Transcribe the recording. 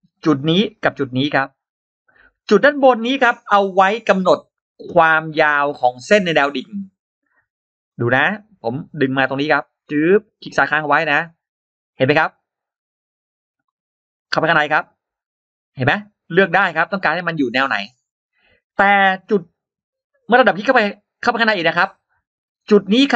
จุดนี้กับจุดนี้ครับจุดด้านบนนี้ครับเอาไว้กำหนดความยาวของเส้นในแนวดิ่งดูนะผมดึงมาตรงนี้ครับจื๊บคลิกซ้ายค้างไว้นะเห็นไหมครับเข้าไปข้างในครับเห็นไหมเลือกได้ครับต้องการให้มันอยู่แนวไหนแต่จุดเมื่อระดับที่เข้าไปข้างในอีกนะครับจุดนี้